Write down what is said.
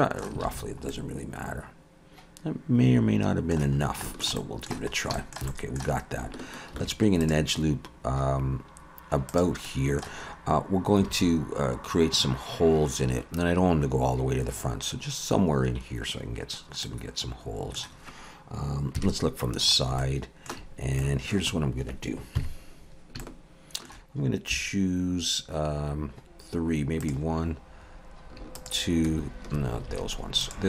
Roughly, it doesn't really matter. That may or may not have been enough, so we'll give it a try. Okay, we got that. Let's bring in an edge loop about here. We're going to create some holes in it, and I don't want them to go all the way to the front, so just somewhere in here so I can get some holes. Let's look from the side, and here's what I'm going to do. I'm going to choose 3, maybe 1, 2, no, those ones.